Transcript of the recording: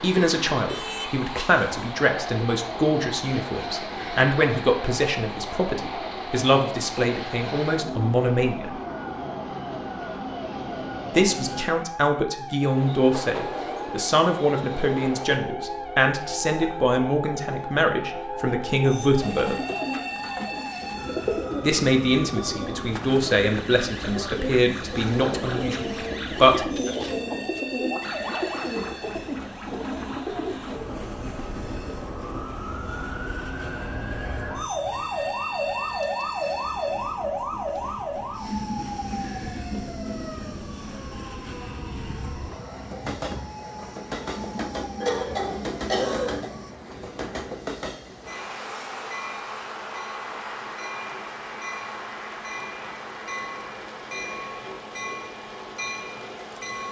Even as a child, he would clamour to be dressed in the most gorgeous uniforms, and when he got possession of his property, his love of display became almost a monomania. This was Count Albert Guillaume d'Orsay, the son of one of Napoleon's generals, and descended by a Morganatic marriage from the King of Württemberg. This made the intimacy between d'Orsay and the Blessingtons appear to be not unusual, but